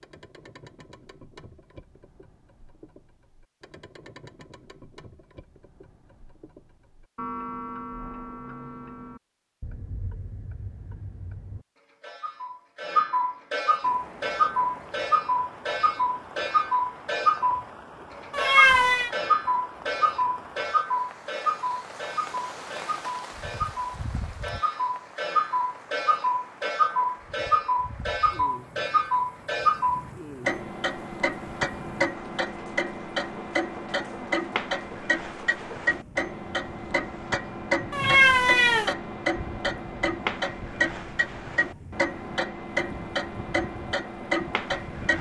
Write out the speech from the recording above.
(no speech)